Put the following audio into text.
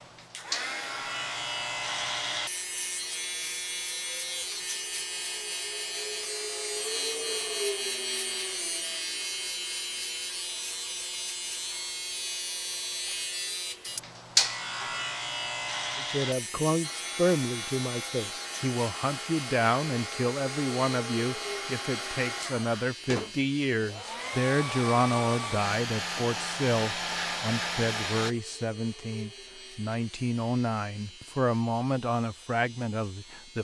Should have clung firmly to my face. He will hunt you down and kill every one of you if it takes another 50 years. There Geronimo died at Fort Sill on February 17, 1909. For a moment on a fragment of the